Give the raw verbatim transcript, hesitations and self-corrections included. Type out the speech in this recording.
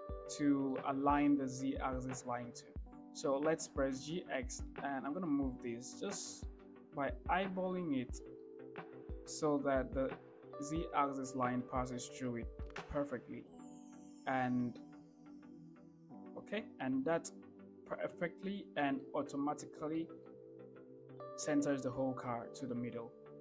to align the z-axis line to. So let's press G X, and I'm going to move this just by eyeballing it so that the z-axis line passes through it perfectly. And okay, and that perfectly and automatically centers the whole car to the middle.